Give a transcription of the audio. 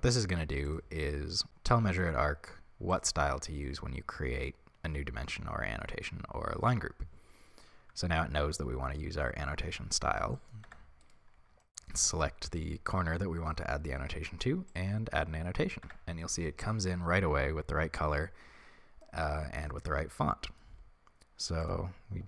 this is going to do is tell MeasureItArc what style to use when you create a new dimension or annotation or line group. So now it knows that we want to use our annotation style. Select the corner that we want to add the annotation to and add an annotation. And you'll see it comes in right away with the right color and with the right font. So we